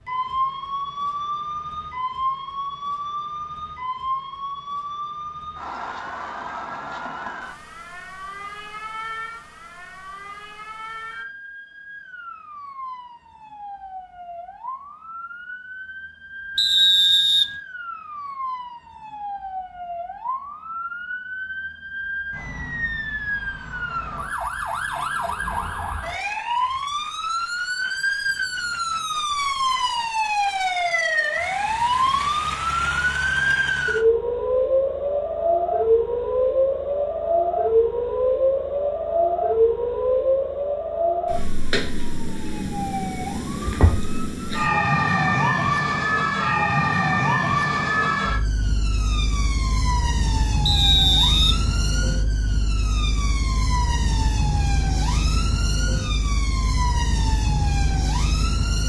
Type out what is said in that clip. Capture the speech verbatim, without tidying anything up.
(no speech)